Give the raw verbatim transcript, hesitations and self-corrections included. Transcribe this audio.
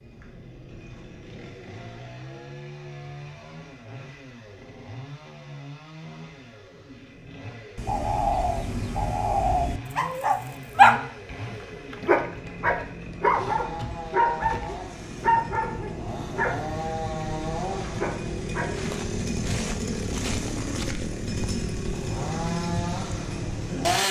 (no speech)